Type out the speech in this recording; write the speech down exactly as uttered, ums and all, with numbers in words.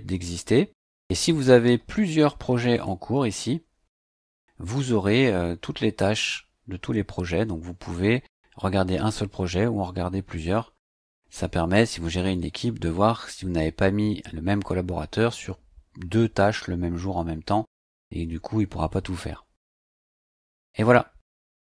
d'exister. Et si vous avez plusieurs projets en cours ici, vous aurez euh, toutes les tâches de tous les projets. Donc vous pouvez regarder un seul projet ou en regarder plusieurs. Ça permet, si vous gérez une équipe, de voir si vous n'avez pas mis le même collaborateur sur deux tâches le même jour en même temps. Et du coup, il ne pourra pas tout faire. Et voilà.